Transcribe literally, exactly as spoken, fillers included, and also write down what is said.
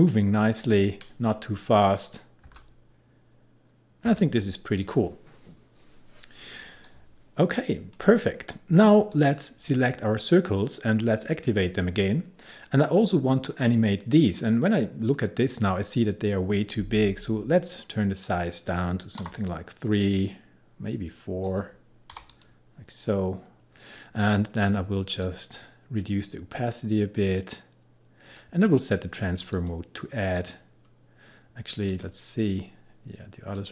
moving nicely, not too fast. I think this is pretty cool. Okay, perfect. Now let's select our circles and let's activate them again. And I also want to animate these. And when I look at this now, I see that they are way too big. So let's turn the size down to something like three, maybe four, like so. And then I will just reduce the opacity a bit. And I will set the transfer mode to add. Actually, let's see. Yeah, the others